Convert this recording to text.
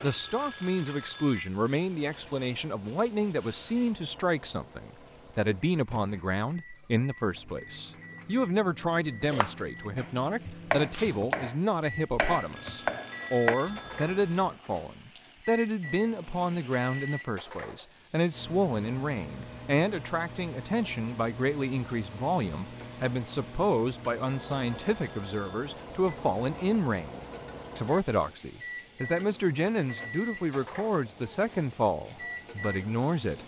The stock means of exclusion remained the explanation of lightning that was seen to strike something that had been upon the ground in the first place. You have never tried to demonstrate to a hypnotic that a table is not a hippopotamus, or that it had not fallen, that it had been upon the ground in the first place, and had swollen in rain, and attracting attention by greatly increased volume, had been supposed by unscientific observers to have fallen in rain. Of orthodoxy is that Mr. Jennings dutifully records the second fall, but ignores it